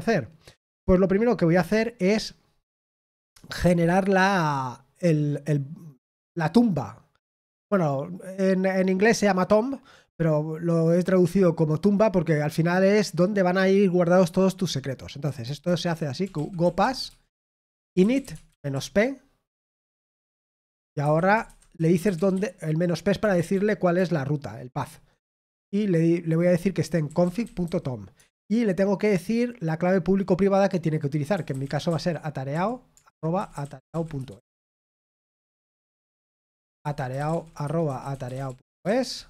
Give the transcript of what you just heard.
hacer? Pues lo primero que voy a hacer es generar la tumba. Bueno, en inglés se llama tomb, pero lo he traducido como tumba porque al final es donde van a ir guardados todos tus secretos. Entonces esto se hace así, go pass init -p, y ahora le dices dónde, el -p es para decirle cuál es la ruta, el path, y le voy a decir que esté en config.tom y le tengo que decir la clave público-privada que tiene que utilizar, que en mi caso va a ser atareao@atareao.es.